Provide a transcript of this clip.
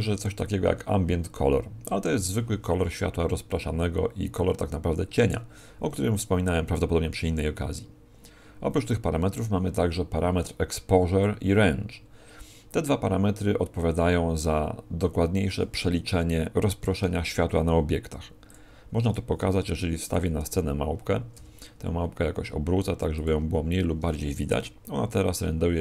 że coś takiego jak ambient color, ale to jest zwykły kolor światła rozpraszanego i kolor tak naprawdę cienia, o którym wspominałem prawdopodobnie przy innej okazji. Oprócz tych parametrów mamy także parametr exposure i range. Te dwa parametry odpowiadają za dokładniejsze przeliczenie rozproszenia światła na obiektach. Można to pokazać, jeżeli wstawię na scenę małpkę. Tę małpkę jakoś obrócę, tak żeby ją było mniej lub bardziej widać. Ona teraz renderuje